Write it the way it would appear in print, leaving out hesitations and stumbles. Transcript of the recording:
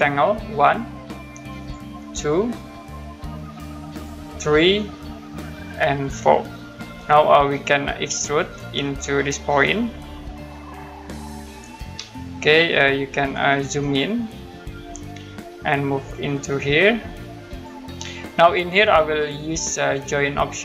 Tengok 1, 2, 3, and 4. Now we can extrude into this point. Okay, you can zoom in and move into here. Now in here I will use join option.